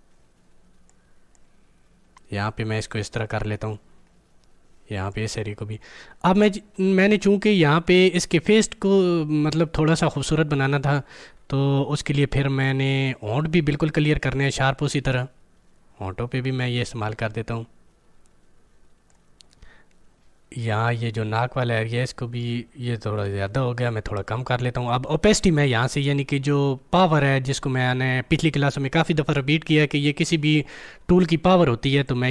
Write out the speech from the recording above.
यहाँ पे मैं इसको इस तरह कर लेता हूँ, यहाँ पे इस एरिया को भी। अब मैंने चूँकि यहाँ पे इसके फेस को मतलब थोड़ा सा खूबसूरत बनाना था, तो उसके लिए फिर मैंने होंठ भी बिल्कुल क्लियर करने हैं शार्प उसी तरह। होंठों पे भी मैं ये इस्तेमाल कर देता हूँ। यहाँ ये जो नाक वाला एरिया है इसको भी ये थोड़ा ज़्यादा हो गया, मैं थोड़ा कम कर लेता हूँ। अब ओपेसिटी मैं यहाँ से यानी कि जो पावर है जिसको मैंने पिछली क्लासों में काफ़ी दफ़ा रिपीट किया कि ये किसी भी टूल की पावर होती है, तो मैं